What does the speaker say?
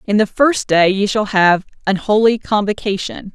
In the first day ye shall have an holy convocation.